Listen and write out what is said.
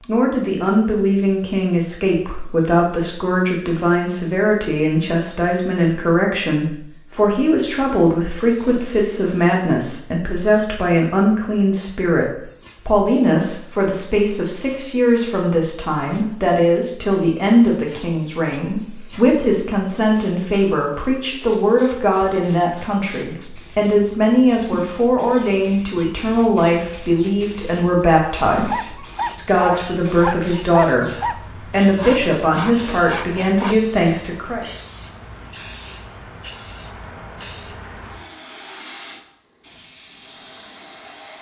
Nor did the unbelieving king escape without the scourge of divine severity in chastisement and correction, for he was troubled with frequent fits of madness, and possessed by an unclean spirit. Paulinus, for the space of 6 years from this time, that is, till the end of the king's reign, with his consent and favor, preached the word of God in that country, and as many as were foreordained to eternal life believed and were baptized. Gods for the birth of his daughter, and the bishop on his part began to give thanks to Christ.